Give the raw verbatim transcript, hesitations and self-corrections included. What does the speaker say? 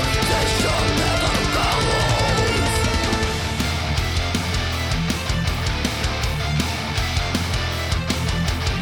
(no speech)